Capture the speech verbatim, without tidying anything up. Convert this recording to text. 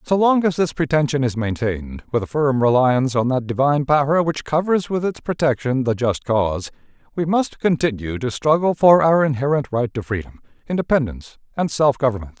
So long as this pretension is maintained, with a firm reliance on that divine power which covers with its protection the just cause, we must continue to struggle for our inherent right to freedom, independence, and self-government.